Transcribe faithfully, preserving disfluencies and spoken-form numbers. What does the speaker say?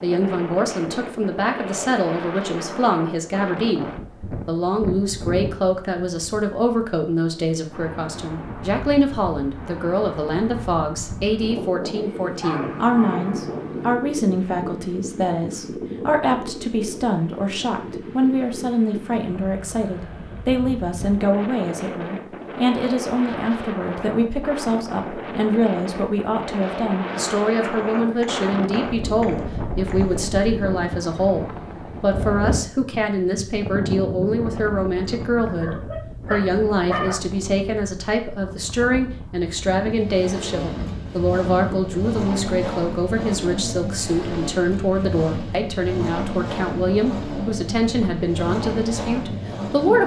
The young von Borselen took from the back of the settle over which it was flung his gabardine, the long, loose grey cloak that was a sort of overcoat in those days of queer costume. Jacqueline of Holland, the girl of the land of fogs, A D fourteen fourteen. Our minds, our reasoning faculties, that is, are apt to be stunned or shocked when we are suddenly frightened or excited. They leave us and go away, as it were, and it is only afterward that we pick ourselves up and realize what we ought to have done. The story of her womanhood should indeed be told, if we would study her life as a whole. But for us, who can in this paper deal only with her romantic girlhood, her young life is to be taken as a type of the stirring and extravagant days of chivalry. The Lord of Arkell drew the loose grey cloak over his rich silk suit and turned toward the door. Turning now toward Count William, whose attention had been drawn to the dispute, the Lord of